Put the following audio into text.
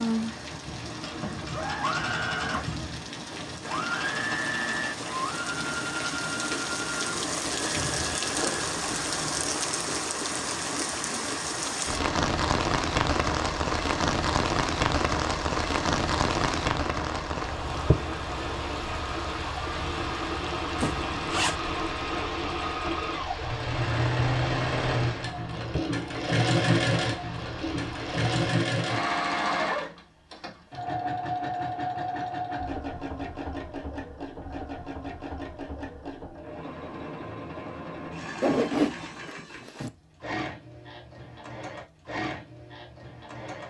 (no speech)